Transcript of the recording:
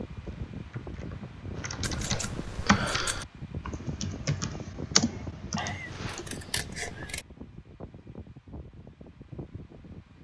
(no speech)